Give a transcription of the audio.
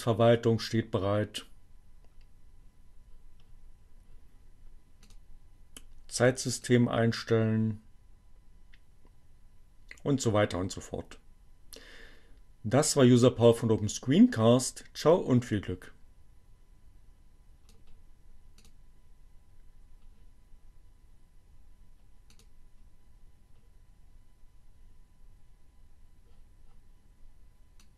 Verwaltung steht bereit. Zeitsystem einstellen und so weiter und so fort. Das war User Paul von Open Screencast. Ciao und viel Glück.